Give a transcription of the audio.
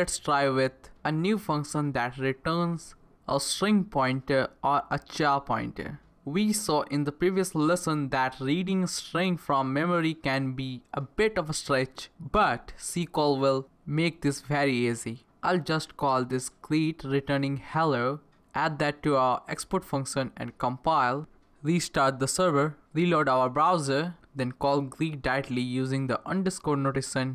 Let's try with a new function that returns a string pointer or a char pointer. We saw in the previous lesson that reading string from memory can be a bit of a stretch, but SQL will make this very easy. I'll just call this greet returning hello, add that to our export function and compile, restart the server, reload our browser, then call greet directly using the underscore notation